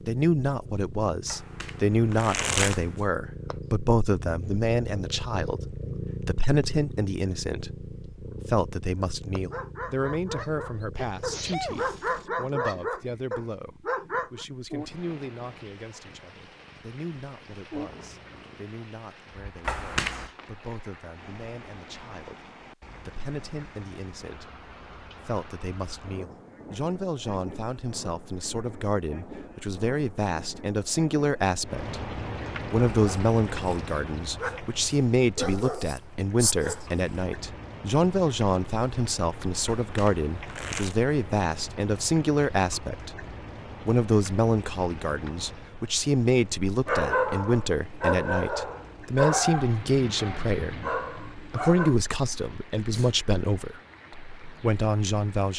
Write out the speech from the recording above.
They knew not what it was. They knew not where they were. But both of them, the man and the child, the penitent and the innocent, felt that they must kneel. There remained to her from her past 2 teeth, one above, the other below, which she was continually knocking against each other. They knew not what it was. They knew not where they were. But both of them, the man and the child, the penitent and the innocent, felt that they must kneel. Jean Valjean found himself in a sort of garden which was very vast and of singular aspect. One of those melancholy gardens which seem made to be looked at in winter and at night. Jean Valjean found himself in a sort of garden which was very vast and of singular aspect. One of those melancholy gardens which seem made to be looked at in winter and at night. The man seemed engaged in prayer, according to his custom, and was much bent over. Went on Jean Valjean.